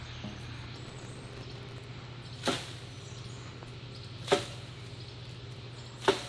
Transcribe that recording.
(no speech)